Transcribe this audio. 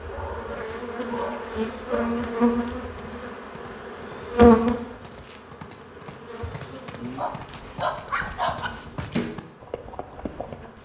(no speech)